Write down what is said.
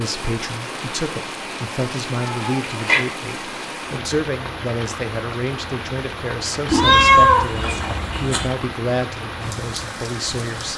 This patron, he took it, and felt his mind relieved of a great weight. Observing that as they had arranged their joint affairs so satisfactorily, he would now be glad to look on those of Bully Sawyer's.